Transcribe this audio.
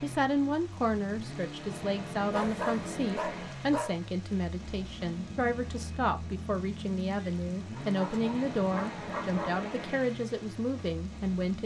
He sat in one corner, stretched his legs out on the front seat, and sank into meditation. The driver to stop before reaching the avenue, and opening the door, jumped out of the carriage as it was moving, and went